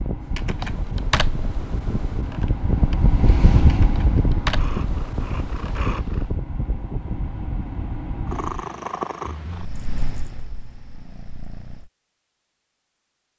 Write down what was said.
(no speech)